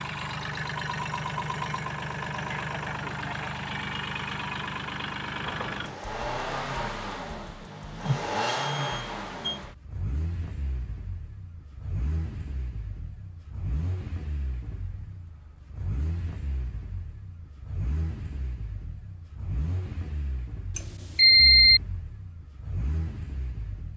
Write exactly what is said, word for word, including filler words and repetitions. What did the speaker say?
(no speech)